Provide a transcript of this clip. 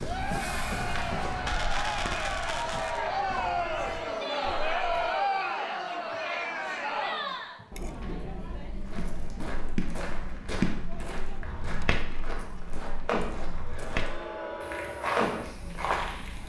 (no speech)